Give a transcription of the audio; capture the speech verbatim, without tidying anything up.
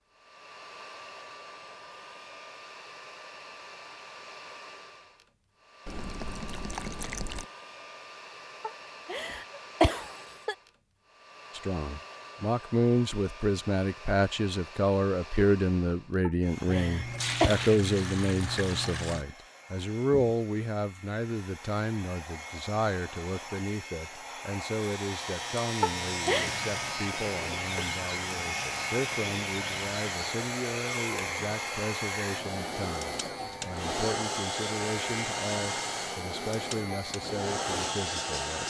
Strong. Mock moons with prismatic patches of color appeared in the radiant ring, echoes of the main source of light. As a rule, we have neither the time nor the desire to look beneath it, and so it is that commonly we accept people on land valuation. Therefrom, we derive a singularly exact preservation of time, an important consideration to all, but especially necessary for the physical world.